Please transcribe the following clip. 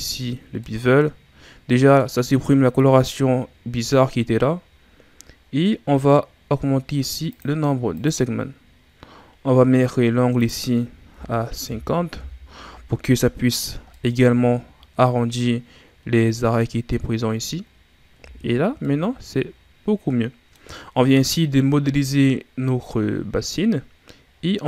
ici le bevel. Déjà, ça supprime la coloration bizarre qui était là. Et on va augmenter ici le nombre de segments. On va mettre l'angle ici à 50 pour que ça puisse également arrondir les arrêts qui étaient présents ici. Et là, maintenant, c'est beaucoup mieux. On vient ici de modéliser notre bassine et